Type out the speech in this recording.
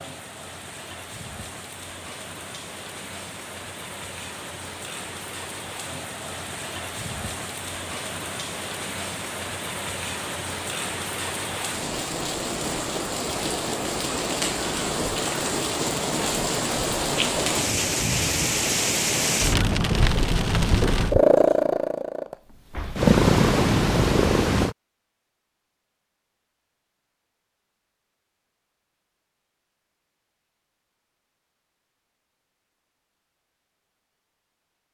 (no speech)